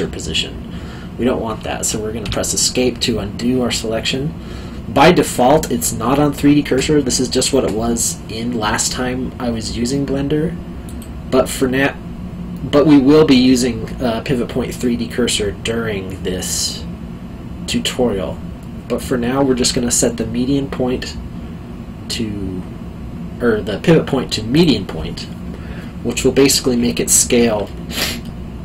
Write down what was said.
position. We don't want that, so we're going to press escape to undo our selection. By default, it's not on 3D cursor. This is just what it was in last time I was using Blender. But for now, we will be using Pivot Point 3D cursor during this tutorial. But for now, we're just going to set the median point to, or the pivot point to median point, which will basically make it scale